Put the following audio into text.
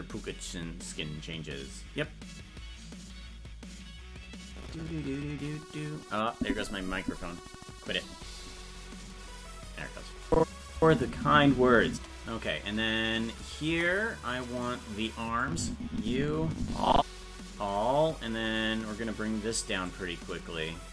Puka skin changes. Yep. Oh, there goes my microphone. Quit it. There it goes. For the kind words. Okay, and then here I want the arms. You, all, and then we're gonna bring this down pretty quickly.